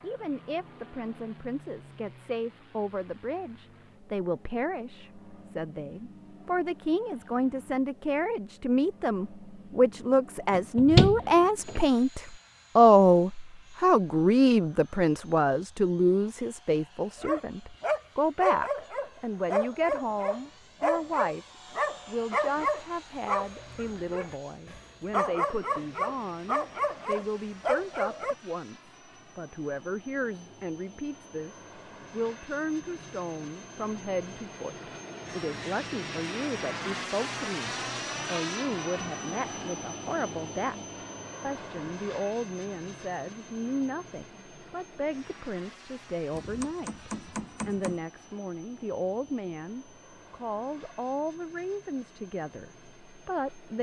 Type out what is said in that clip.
Even if the prince and princess get safe over the bridge, they will perish, said they, for the king is going to send a carriage to meet them, which looks as new as paint. Oh, how grieved the prince was to lose his faithful servant. Go back, and when you get home, your wife will just have had a little boy. When they put these on, they will be burnt up at once. But whoever hears and repeats this will turn to stone from head to foot. It is lucky for you that you spoke to me, or you would have met with a horrible death. The old man said he knew nothing, but begged the prince to stay overnight. And the next morning the old man called all the ravens together, but they